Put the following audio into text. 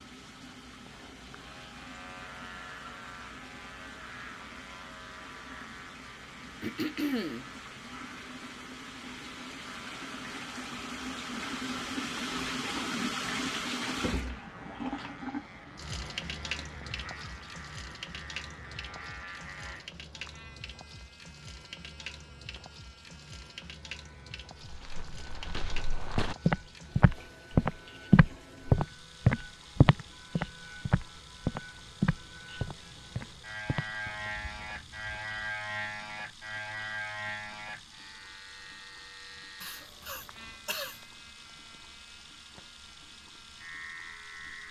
(no speech)